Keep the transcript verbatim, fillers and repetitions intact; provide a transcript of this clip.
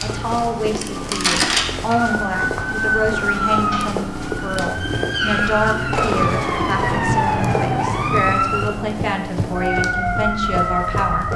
A tall, wasted figure, all in black, with a rosary hanging from the girdle, and a dark, clear, half-concealing face. Spirits, we will play phantom for you and convince you of our power.